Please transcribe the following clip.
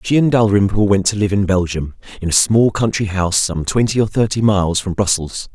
Jeanne Dalrymple went to live in Belgium, in a small country house some 20 or 30 miles from Brussels.